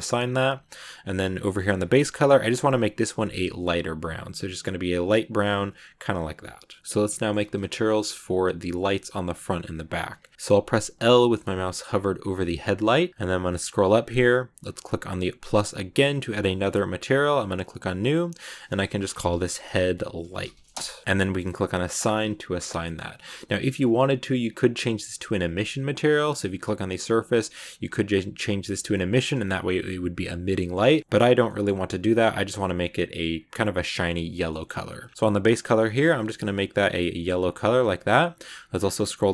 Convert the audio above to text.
assign that. And then over here on the base color, I just want to make this one a lighter brown. So just going to be a light brown, kind of like that. So let's now make the materials for the lights on the front and the back. So I'll press L with my mouse hovered over the headlight, and then I'm going to scroll up here. Let's click on the plus again to add another material. I'm going to click on new, and I can just call this headlight. And then we can click on assign to assign that. Now, if you wanted to, you could change this to an emission material. So if you click on the surface, you could change this to an emission, and that way it would be emitting light. But I don't really want to do that. I just want to make it a kind of a shiny yellow color. So on the base color here, I'm just going to make that a yellow color like that. Let's also scroll